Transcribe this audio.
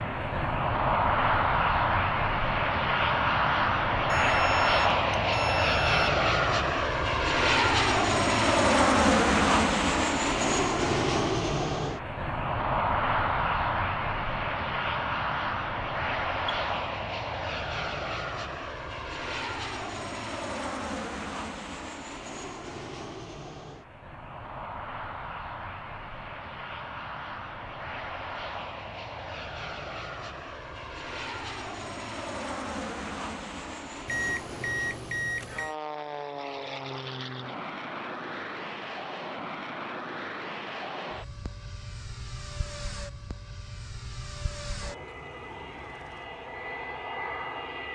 (no speech)